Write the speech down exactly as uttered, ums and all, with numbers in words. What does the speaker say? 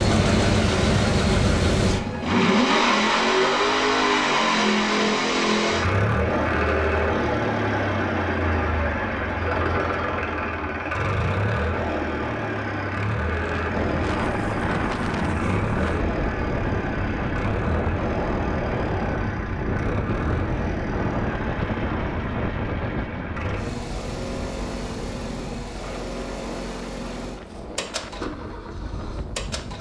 (no speech)